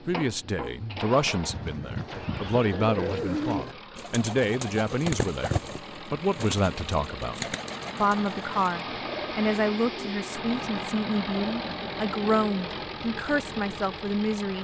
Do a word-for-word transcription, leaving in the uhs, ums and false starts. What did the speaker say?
Previous day, the Russians had been there. A bloody battle had been fought. And today, the Japanese were there. But what was that to talk about? Bottom of the car. And as I looked at her sweet and saintly beauty, I groaned and cursed myself for the misery